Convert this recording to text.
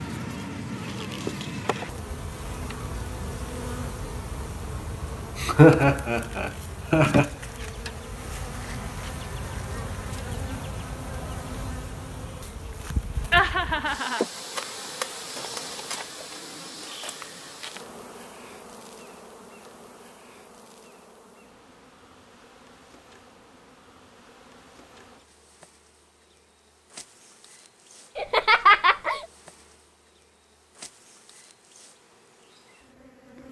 (no speech)